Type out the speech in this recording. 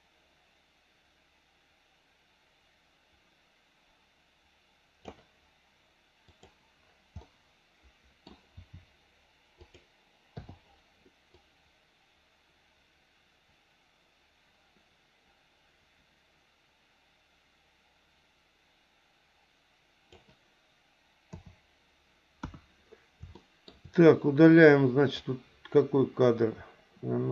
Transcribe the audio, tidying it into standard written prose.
Так, удаляем, значит, тут какой кадр?